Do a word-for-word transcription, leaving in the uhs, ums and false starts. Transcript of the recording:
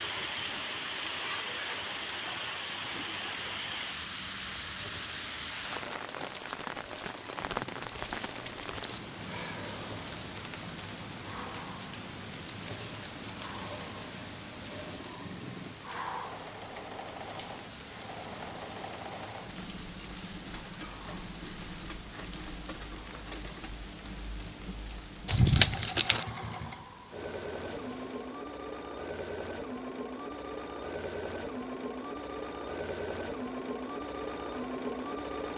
(no speech)